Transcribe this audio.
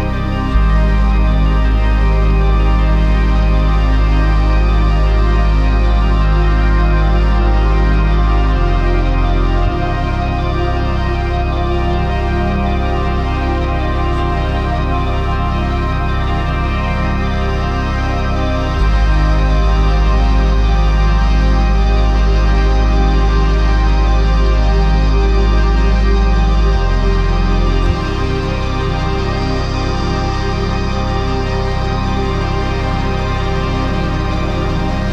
(no speech)